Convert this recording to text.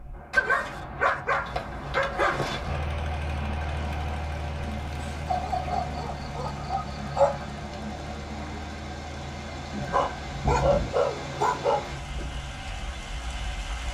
(no speech)